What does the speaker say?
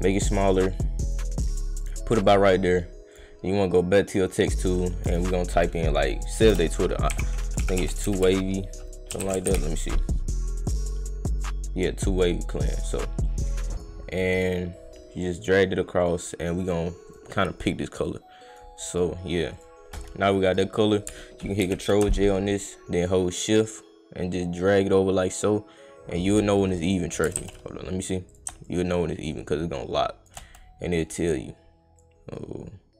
make it smaller, put it about right there. You want to go back to your text tool, and we're gonna type in like save their Twitter. I think it's 2Wavy, something like that. Let me see. Yeah, 2Wavy Clan. So, and you just dragged it across, and we're gonna kind of pick this color. So yeah, now we got that color. You can hit Control J on this, then hold Shift and just drag it over like so, and you'll know when it's even. Trust me. Hold on, let me see. You'll know when it's even because it's gonna lock, and it'll tell you. Oh,